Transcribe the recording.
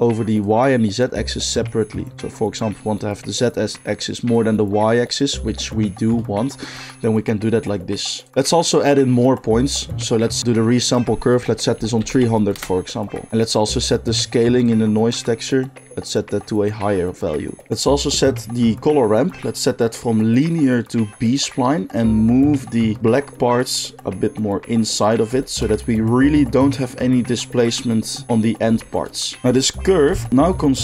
over the Y and the Z axis separately. So for example, want to have the Z axis more than the Y axis, which we do want, then we can do that like this. Let's also add in more points. So let's do the resample curve. Let's set this on 300, for example. And let's also set the scaling in the noise texture. Let's set that to a higher value. Let's also set the color ramp. Let's set that from linear to B-spline and move the black parts a bit more inside of it so that we really don't have any displacement on the end parts. Now this curve now consists